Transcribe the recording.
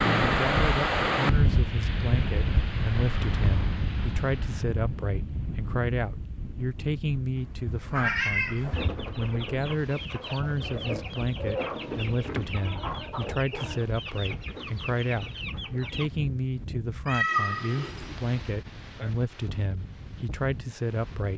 I gathered up the corners of his blanket and lifted him. He tried to sit upright, and cried out, "You're taking me to the front, aren't you?" When we gathered up the corners of his blanket and lifted him, he tried to sit upright, and cried out, "You're taking me to the front, aren't you?" Blanket, and lifted him. He tried to sit upright,